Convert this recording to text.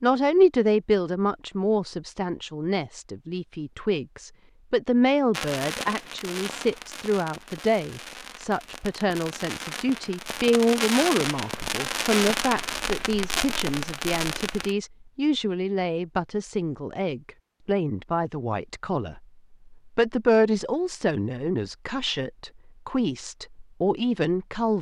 Not only do they build a much more substantial nest of leafy twigs, but the male bird actually sits throughout the day, such paternal sense of duty being all the more remarkable from the fact that these pigeons of the Antipodes usually lay but a single egg, explained by the white collar. But the bird is also known as cushat, queast, or even culver.